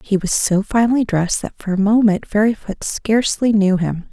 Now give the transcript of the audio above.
He was so finely dressed that for a moment Fairyfoot scarcely knew him.